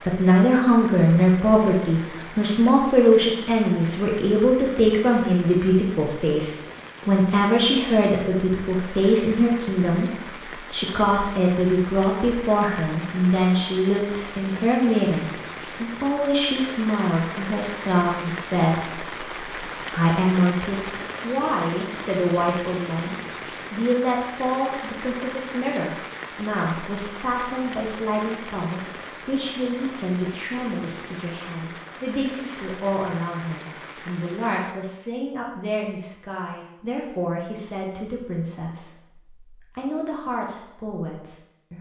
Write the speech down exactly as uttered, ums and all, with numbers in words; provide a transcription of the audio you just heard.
But neither hunger, nor poverty, nor small ferocious enemies were able to take from him the beautiful face. Whenever she heard of a beautiful face in her kingdom, she caused it to be brought before her, and then she looked in her mirror, and always she smiled to herself and said, "I am more beautiful." "Why," said the wise old man, "do you let fall the princess's mirror? Now it is fastened by sliding claws, which you loosen with tremors in your hands." The daisies were all around her, and the lark was singing up there in the sky. Therefore he said to the princess, "I know the hearts of poets.